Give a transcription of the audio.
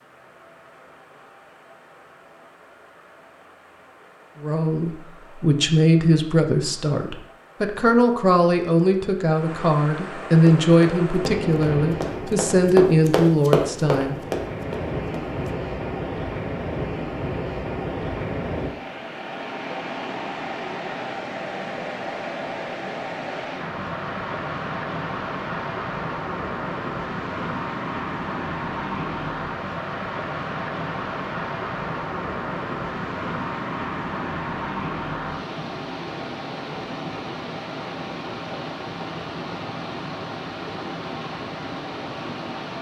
Wrong, which made his brother start. But Colonel Crawley only took out a card and enjoyed him particularly to send it in to Lord Steyne.